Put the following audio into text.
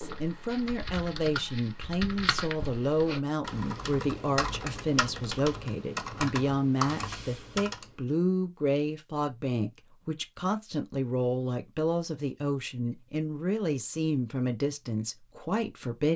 and from their elevation plainly saw the low mountain where the Arch of Phinis was located, and beyond that the thick blue-grey fog bank, which constantly roll like billows of the ocean, and really seem from a distance quite forbidding.